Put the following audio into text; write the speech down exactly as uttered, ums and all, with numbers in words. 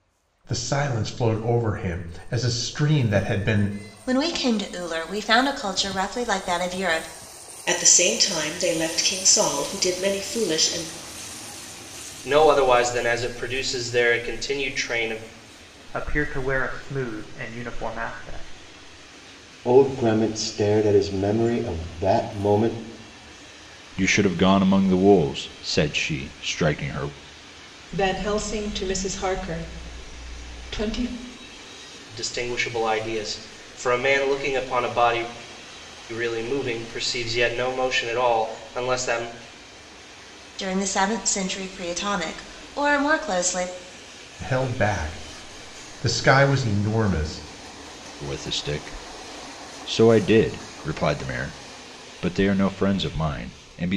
The silence flowed over him as a stream that had been... When we came to Uller, we found a culture roughly like that of Europe. At the same time, they left King Saul, who did many foolish and... No otherwise than as it produces there a continued train of... appear to wear a smooth and uniform aspect. Old Gremmet stared at his memory of that moment. You should have gone among the wolves, said she, striking her. Van Helsing to Missus Harker. Twenty... distinguishable ideas. For a man looking upon a body really moving perceives yet no motion at all, unless that... During the seventh century pre-atomic, or more closely... held back. The sky was enormous. With a stick? So I did, replied the mayor. But they are no friends of mine, and